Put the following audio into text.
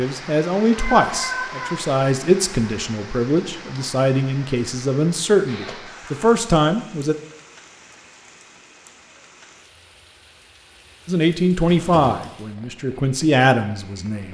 has only twice exercised its conditional privilege of deciding in cases of uncertainty. The first time was in 1825 when Mr. Quincy Adams was named.